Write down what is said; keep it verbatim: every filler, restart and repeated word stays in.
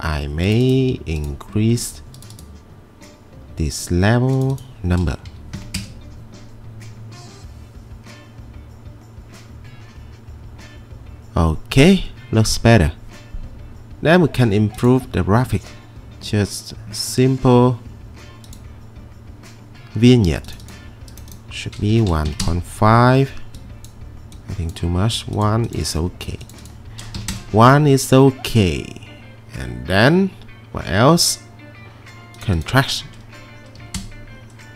I may increase this level number. Okay, looks better. Then we can improve the graphic. Just simple vignette. Should be one point five. I think too much. One is okay. One is okay. And then what else? Contrast.